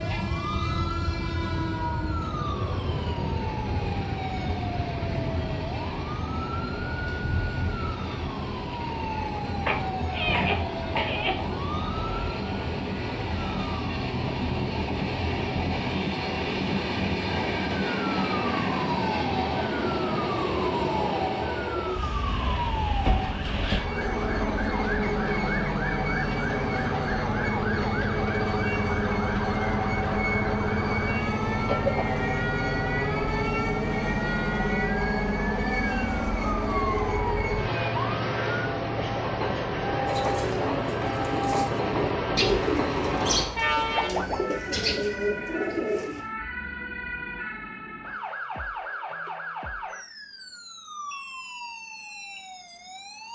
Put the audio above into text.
(no speech)